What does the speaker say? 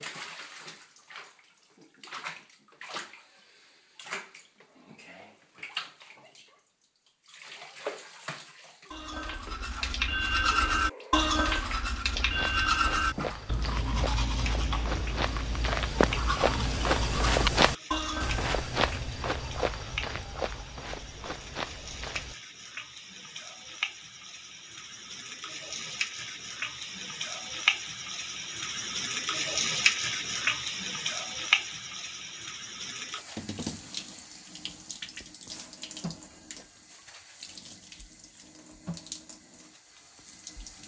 (no speech)